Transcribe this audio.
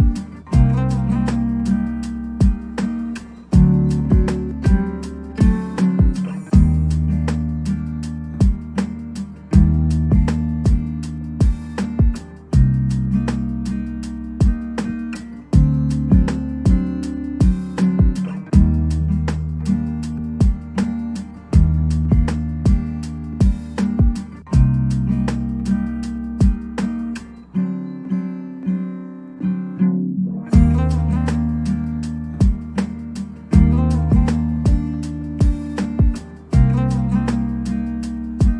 (no speech)